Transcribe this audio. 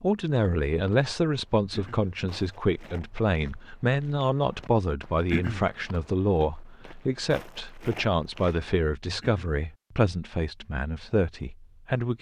Ordinarily, unless the response of conscience is quick and plain, men are not bothered by the infraction of the law, except perchance by the fear of discovery. Pleasant-faced man of 30. And